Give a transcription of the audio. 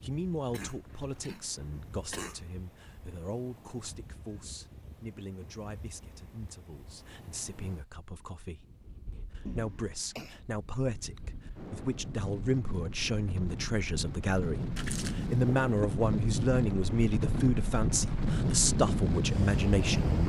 He meanwhile talked politics and gossip to him with her old caustic force, nibbling a dry biscuit at intervals and sipping a cup of coffee. Now brisk, now poetic, with which Dalrymple had shown him the treasures of the gallery, in the manner of one whose learning was merely the food of fancy, the stuff on which imagination